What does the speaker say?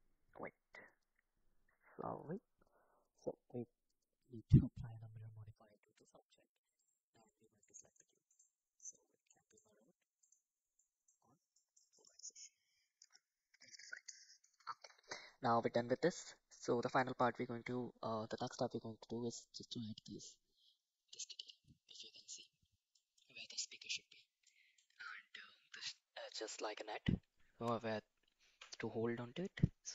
Great. Sorry. So we need to apply a mirror modifier to this object, and we're going to select the cube. So it can be mirrored on full axis. Now we're done with this. So the final part we're going to, the next step we're going to do is just to add this detail, if you can see where the speaker should be, and this just like a net, where to hold onto it.